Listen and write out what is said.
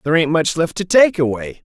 There ain't much left to take away.